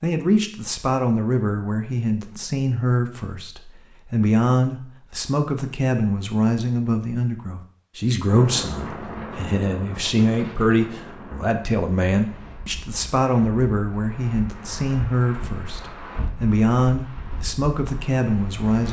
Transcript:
They had reached the spot on the river where he had seen her first, and beyond, the smoke of the cabin was rising above the undergrowth. "She's growed, son, and if she ain't purty, well, that'd tell a man." Reached the spot on the river where he had seen her first, and beyond, the smoke of the cabin was rising.